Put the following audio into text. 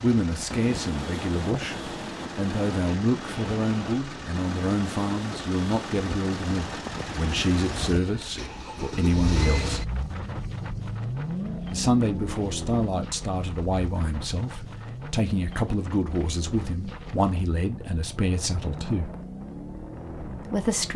Women are scarce in the regular bush, and though they'll milk for their own good and on their own farms, you'll not get a girl to milk when she's at service for anyone else. The Sunday before, Starlight started away by himself, taking a couple of good horses with him. One he led and a spare saddle too. With a